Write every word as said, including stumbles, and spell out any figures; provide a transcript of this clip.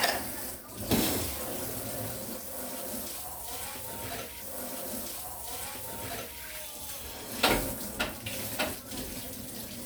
(no speech)